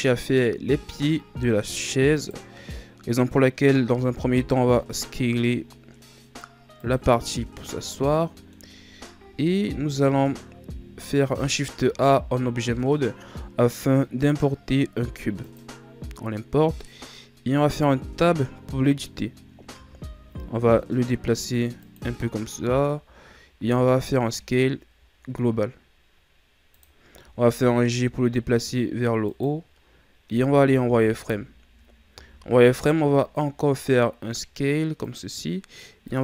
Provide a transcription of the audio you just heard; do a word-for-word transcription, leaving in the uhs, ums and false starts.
J'ai fait les pieds de la chaise, raison pour laquelle dans un premier temps on va scaler la partie pour s'asseoir et nous allons faire un shift A en objet mode afin d'importer un cube. On l'importe et on va faire un tab pour l'éditer. On va le déplacer un peu comme ça et on va faire un scale global. On va faire un G pour le déplacer vers le haut et on va aller en wireframe. En wireframe, on va encore faire un scale comme ceci et on